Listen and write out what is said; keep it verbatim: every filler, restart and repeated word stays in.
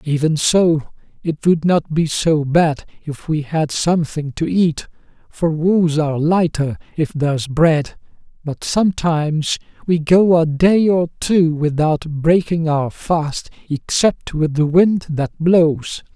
Even so, it would not be so bad if we had something to eat, for woes are lighter if there's bread. But sometimes we go a day or two without breaking our fast, except with the wind that blows.